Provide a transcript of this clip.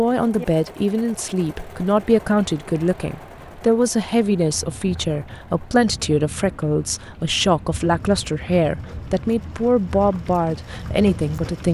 The boy on the bed, even in sleep, could not be accounted good-looking. There was a heaviness of feature, a plentitude of freckles, a shock of lackluster hair that made poor Bob Bard anything but a thing